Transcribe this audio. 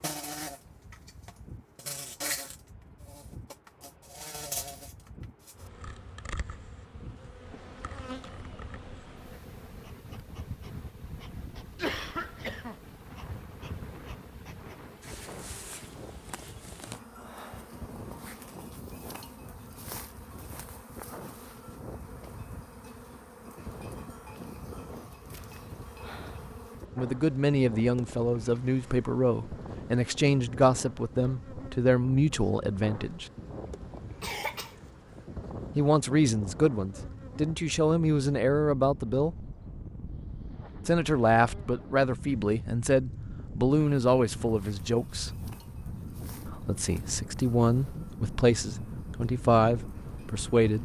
With a good many of the young fellows of Newspaper Row, and exchanged gossip with them to their mutual advantage. He wants reasons, good ones. Didn't you show him he was in error about the bill? Senator laughed, but rather feebly, and said, Balloon is always full of his jokes. Let's see, 61, with places, 25, persuaded,